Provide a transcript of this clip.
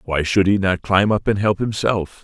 Why should he not climb up and help himself?